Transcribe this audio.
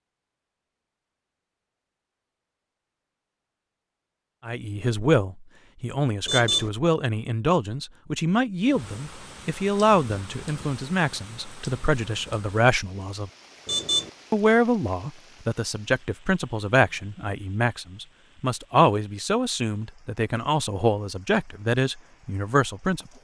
i.e. his will. He only ascribes to his will any indulgence which he might yield them if he allowed them to influence his maxims to the prejudice of the rational laws of. Aware of a law that the subjective principles of action, i.e. maxims, must always be so assumed that they can also hold as objective, that is, universal principles.